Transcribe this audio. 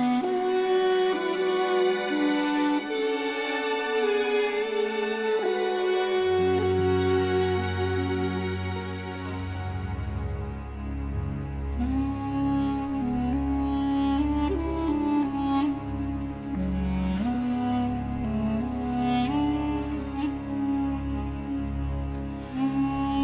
(no speech)